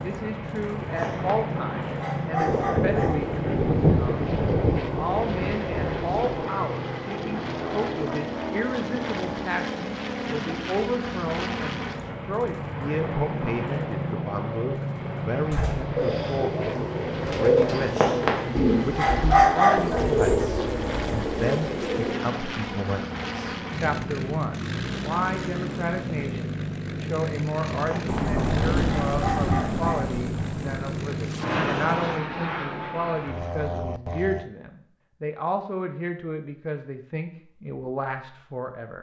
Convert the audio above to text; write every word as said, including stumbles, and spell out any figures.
This is true at all times and especially in the book of God. All men and all powers seeking to cope with its irresistible passion will be overthrown and destroyed. Here, Tom Paine is the bundle very central thought already addressed, which is being utterly compressed, and then it comes before my eyes. Chapter one. Why democratic nations show a more ardent and enduring love of equality than of liberty. They not only cling to equality because it is dear to them, they also adhere to it because they think it will last forever.